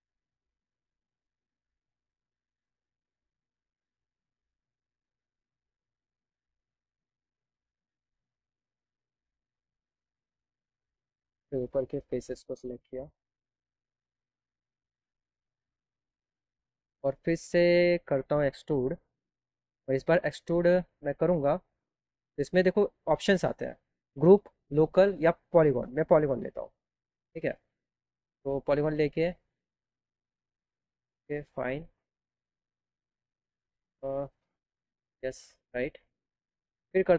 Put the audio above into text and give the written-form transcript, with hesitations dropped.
फिर ऊपर के फेसेस को सिलेक्ट किया और फिर से करता हूँ एक्सट्रूड। और इस बार एक्सट्रूड मैं करूँगा, इसमें देखो ऑप्शंस आते हैं, ग्रुप, लोकल या पॉलीगॉन। मैं पॉलीगॉन लेता हूँ, ठीक है। तो पॉलीगॉन लेके ओके फाइन, यस राइट। फिर